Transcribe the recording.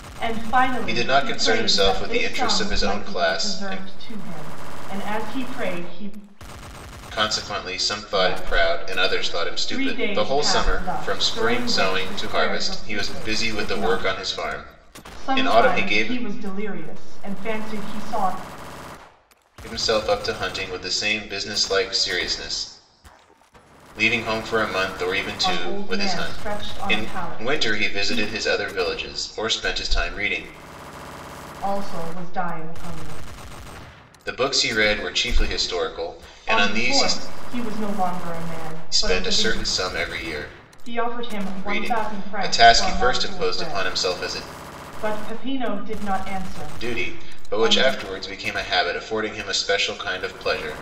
And finally, he did not concern himself with the interests of his own class, and as he prayed, consequently, some thought him proud, and others thought him stupid. The whole summer, from spring sowing to harvest, he was busy with the work on his farm. In autumn, he was delirious, and fancied he saw himself up to hunting with the same business-like seriousness, leaving home for a month or even 2 with his hunt. In winter, he visited his other villages, or spent his time reading. Also was dying of hunger. The books he read were chiefly historical, and on these he was no longer a man. He spent a certain sum every year. He offered him reading, a task he first imposed upon himself as a duty, but which afterwards became a habit, affording him a special kind of pleasure.